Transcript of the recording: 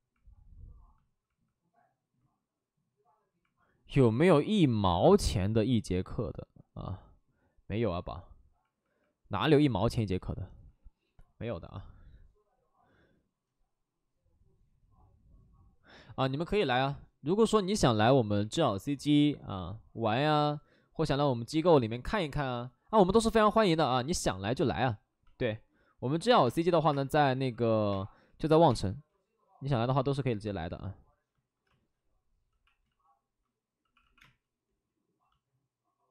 有没有1毛钱的1节课的啊？没有啊吧？哪里有1毛钱1节课的？没有的啊。啊，你们可以来啊！如果说你想来我们GLCG啊玩呀，或想来我们机构里面看一看啊，我们都是非常欢迎的啊！你想来就来啊！对我们GLCG的话呢，在那个就在望城，你想来的话都是可以直接来的啊。